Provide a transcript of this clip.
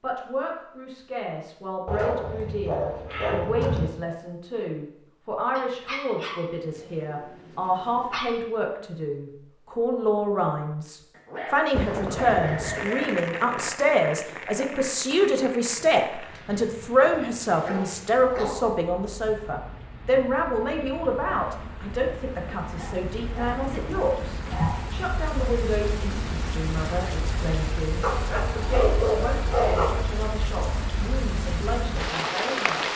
But work grew scarce while bread grew dear, and wages lessened too. For Irish lords forbid us here our half-paid work to do. Corn Law rhymes. Fanny had returned, screaming, upstairs, as if pursued at every step, and had thrown herself in hysterical sobbing on the sofa. Then rabble made me all about. I don't think the cut is so deep, Anne, as it looks. Shut down the windows instantly, Mother, exclaimed Hugh. The gate won't bear such another shock. Wounds and bloodshed are very much.